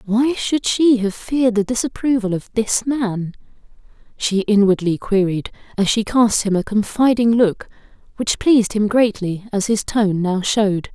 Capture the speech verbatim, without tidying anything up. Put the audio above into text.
Why should she have feared the disapproval of this man? She inwardly queried as she cast him a confiding look, which pleased him greatly as his tone now showed.